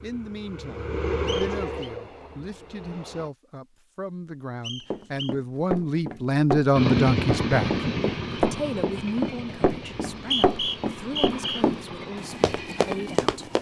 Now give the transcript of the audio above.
In the meantime, Pinocchio lifted himself up from the ground and with one leap landed on the donkey's back. The tailor, with newborn courage, sprang up, threw on his clothes with all speed, and hurried out.